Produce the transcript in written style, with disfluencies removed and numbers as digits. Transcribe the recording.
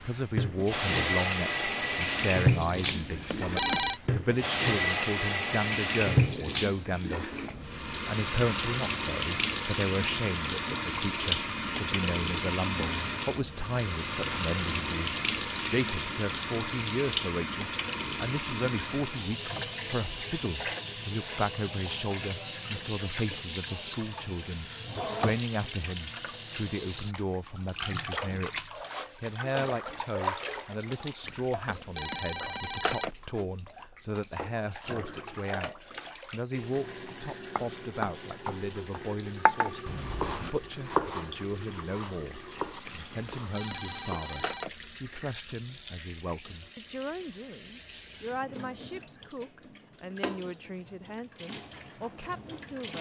Because of his walk and his long neck and staring eyes and big stomach, the village children called him Gander Joe, or Joe Gander, and his parents were not sorry, for they were ashamed that such a creature should be known as a Lambole. What was time with such men as he? Jacob served 14 years for Rachel, and this was only 40 weeks for a fiddle. He looked back over his shoulder and saw the faces of the school children straining after him through the open door from their places near it. He had hair like tow, and a little straw hat on his head with the top torn, so that the hair forced its way out, and as he walked, the top bobbed about like the lid of a boiling saucepan. The butcher could endure him no more, and sent him home to his father, who thrashed him as his welcome. It's your own doing. You're either my ship's cook, and then you were treated handsome, or Captain Silver,